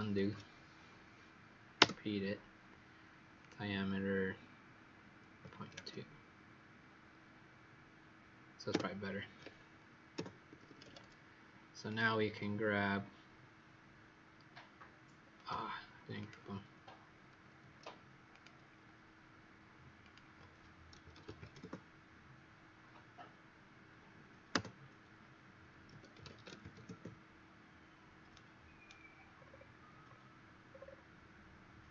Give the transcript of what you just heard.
undo, repeat it, diameter 0.2. So it's probably better. So now we can grab, didn't group them.